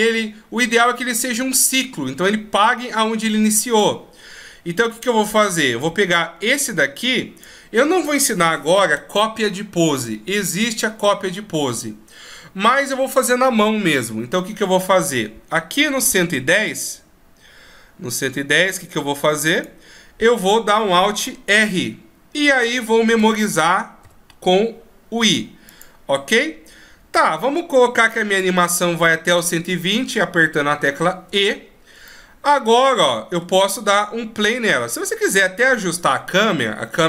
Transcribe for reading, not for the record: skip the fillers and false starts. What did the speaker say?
o ideal é que ele seja um ciclo, então ele pague aonde ele iniciou. Então o que eu vou fazer? Eu vou pegar esse daqui, eu não vou ensinar agora cópia de pose, existe a cópia de pose, mas eu vou fazer na mão mesmo. Então o que eu vou fazer? Aqui no 110, o que eu vou fazer? Eu vou dar um Alt R, e aí vou memorizar com o I, ok? Tá, vamos colocar que a minha animação vai até o 120, apertando a tecla E. Agora, ó, eu posso dar um play nela. Se você quiser até ajustar a câmera